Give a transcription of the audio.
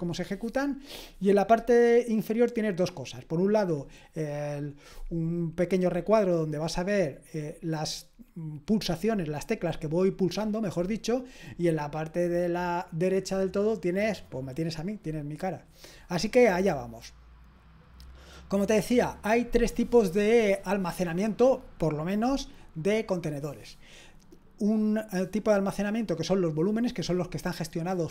cómo se ejecutan, y en la parte inferior tienes dos cosas. Por un lado, un pequeño recuadro donde vas a ver las pulsaciones, las teclas que voy pulsando, mejor dicho, y en la parte de la derecha del todo tienes, pues me tienes a mí, tienes mi cara. Así que allá vamos. Como te decía, hay tres tipos de almacenamiento, por lo menos, de contenedores. Un tipo de almacenamiento que son los volúmenes, que son los que están gestionados